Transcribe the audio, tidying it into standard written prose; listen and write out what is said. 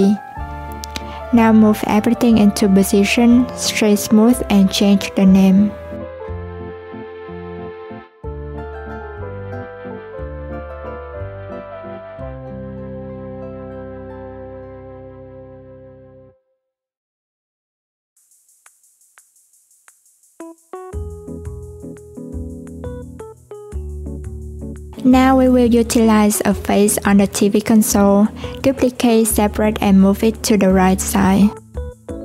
Now move everything into position, straight smooth and change the name. Now we will utilize a face on the TV console. Duplicate, separate and move it to the right side.